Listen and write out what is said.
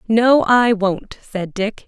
"No, I won't," said Dick.